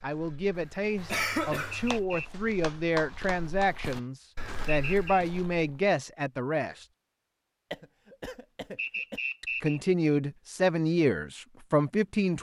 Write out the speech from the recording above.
I will give a taste of 2 or 3 of their transactions, that hereby you may guess at the rest. Continued 7 years, from 1520